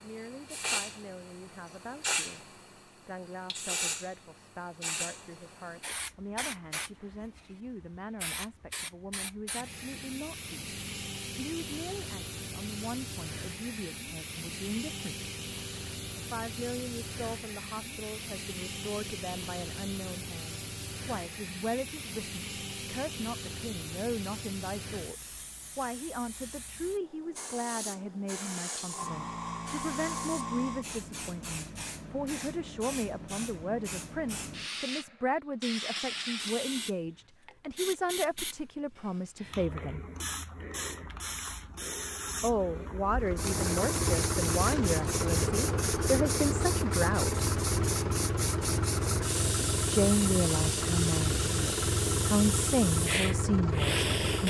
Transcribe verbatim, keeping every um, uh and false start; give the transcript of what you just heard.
Nearly the five million you have about you. Danglars felt a dreadful spasm dart through his heart. On the other hand, she presents to you the manner and aspect of a woman who is absolutely not you. She was merely anxious on the one point a dubious person would be indifferent to. The five million you stole from the hospitals has been restored to them by an unknown hand. Why, it is well it is written, curse not the king, no, not in thy thoughts. Why, he answered that truly he was glad I had made him my confidant, to prevent more grievous disappointment, for he could assure me upon the word of a prince that Miss Bradwardine's affections were engaged, and he was under a particular promise to favour them. Oh, water is even more scarce than wine, Your Excellency. There has been such a drought. Jane realized how mad, how insane the whole scene was, and